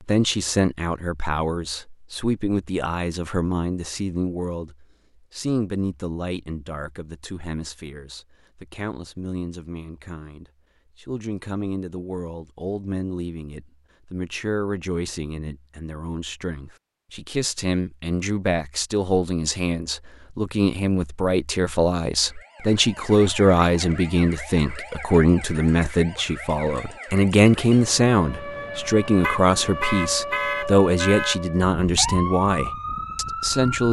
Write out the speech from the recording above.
Then she sent out her powers, sweeping with the eyes of her mind the seething world, seeing beneath the light and dark of the 2 hemispheres the countless millions of mankind, children coming into the world, old men leaving it, the mature rejoicing in it and their own strength. She kissed him and drew back, still holding his hands, looking at him with bright, tearful eyes. Then she closed her eyes and began to think, according to the method she followed. And again came the sound, striking across her peace, though as yet she did not understand why. Centrally